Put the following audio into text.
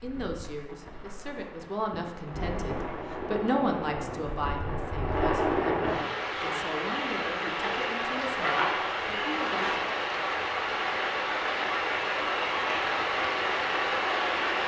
In those years, the servant was well enough contented, but no one likes to abide in the same place forever, and so one day he took it into his head that he would like to